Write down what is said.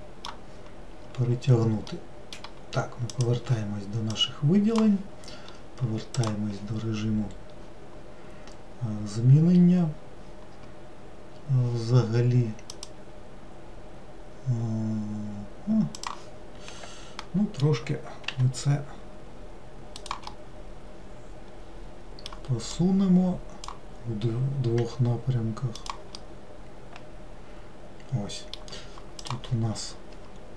перетягнути. Так, ми повертаємось до наших виділень, повертаємось до режиму змінення. Взагалі, ну, трошки ми це посунемо в двох напрямках. Ось. Тут у нас